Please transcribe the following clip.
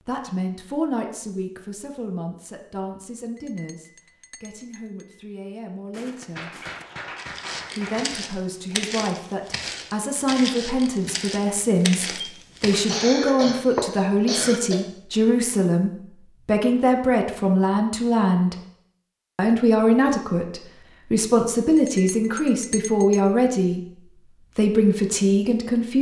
That meant 4 nights a week for several months at dances and dinners, getting home at 3 a.m. or later. He then proposed to his wife that, as a sign of repentance for their sins, they should all go on foot to the holy city, Jerusalem, begging their bread from land to land. And we are inadequate. Responsibilities increase before we are ready. They bring fatigue and confusion.